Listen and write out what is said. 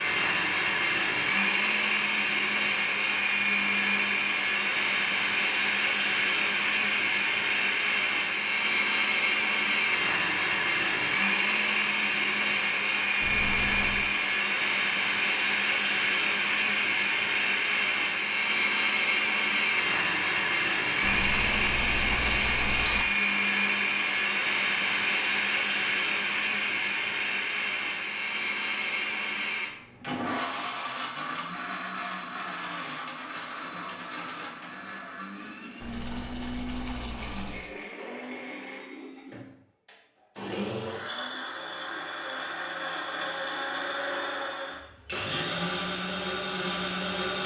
(no speech)